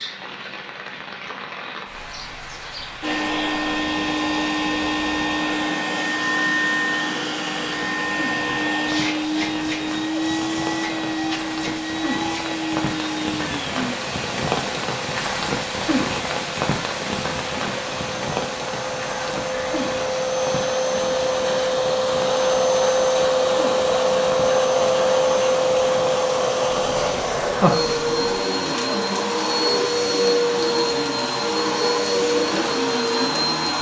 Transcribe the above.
(no speech)